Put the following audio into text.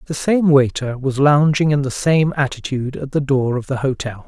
The same waiter was lounging in the same attitude at the door of the hotel.